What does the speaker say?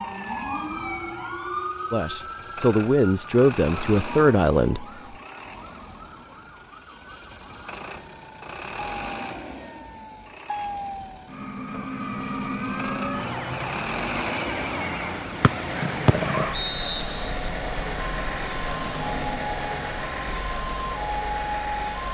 flesh, till the winds drove them to a third island.